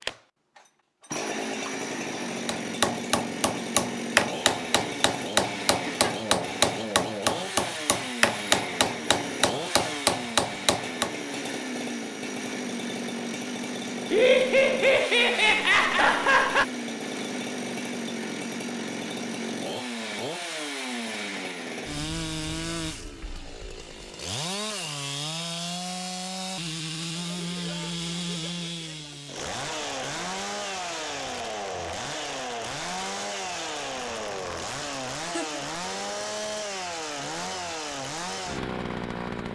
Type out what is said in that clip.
(no speech)